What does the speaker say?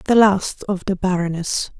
The last of the Baroness.